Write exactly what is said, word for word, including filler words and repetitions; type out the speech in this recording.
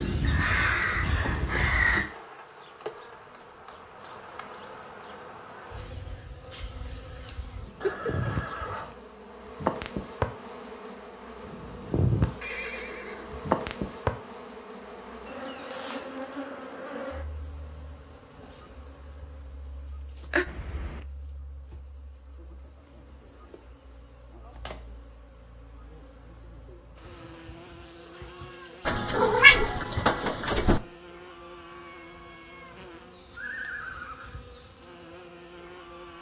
(no speech)